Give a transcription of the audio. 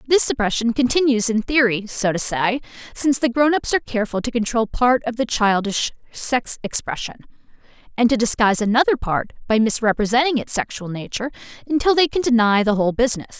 This suppression continues in theory, so to say, since the grown-ups are careful to control part of the childish sex expression, and to disguise another part by misrepresenting its sexual nature until they can deny the whole business.